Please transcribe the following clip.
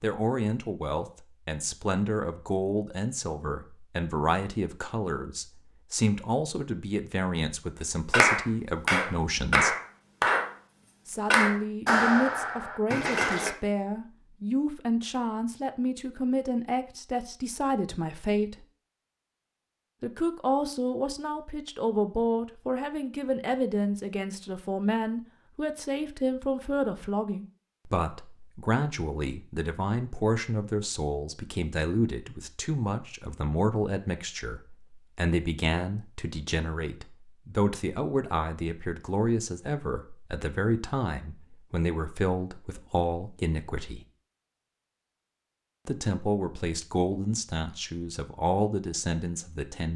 Their oriental wealth and splendor of gold and silver and variety of colors seemed also to be at variance with the simplicity of Greek notions. Suddenly, in the midst of greatest despair, youth and chance led me to commit an act that decided my fate. The cook also was now pitched overboard for having given evidence against the 4 men who had saved him from further flogging. But gradually the divine portion of their souls became diluted with too much of the mortal admixture, and they began to degenerate, though to the outward eye they appeared glorious as ever at the very time when they were filled with all iniquity. In the temple were placed golden statues of all the descendants of the 10